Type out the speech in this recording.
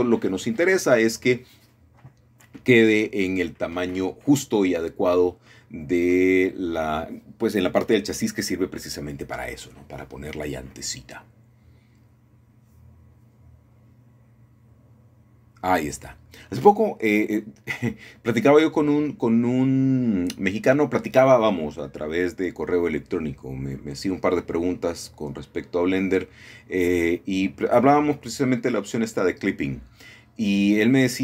Lo que nos interesa es que quede en el tamaño justo y adecuado de en la parte del chasis que sirve precisamente para eso, ¿no? Para poner la llantecita. Ahí está. Hace poco platicaba yo con un mexicano, platicábamos a través de correo electrónico, me hacía un par de preguntas con respecto a Blender y hablábamos precisamente de la opción esta de clipping. Y él me decía